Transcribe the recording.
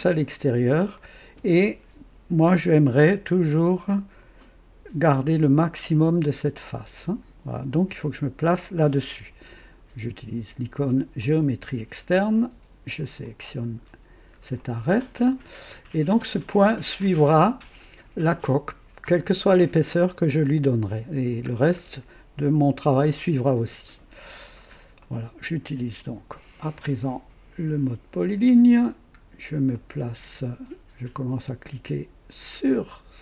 à l'extérieur. Et moi, j'aimerais toujours garder le maximum de cette face. Voilà, donc il faut que je me place là-dessus. J'utilise l'icône géométrie externe, je sélectionne cette arête, et donc ce point suivra la coque, quelle que soit l'épaisseur que je lui donnerai. Et le reste de mon travail suivra aussi. Voilà, j'utilise donc à présent le mode polyligne. Je me place, je commence à cliquer sur